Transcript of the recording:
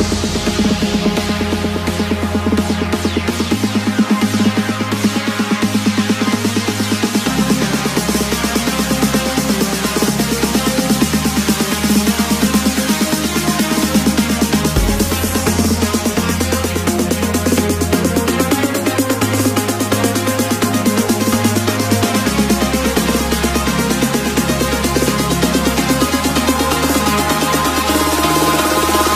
(no speech)